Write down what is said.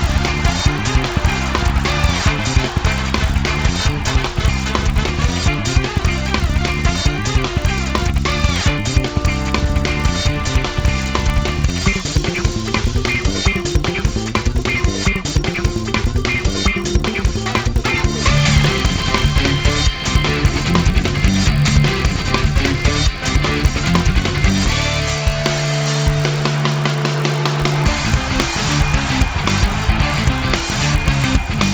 (no speech)